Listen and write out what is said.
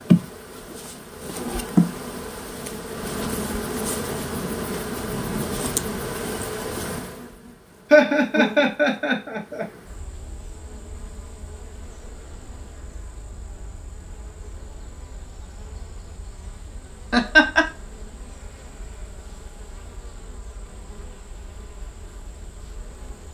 (no speech)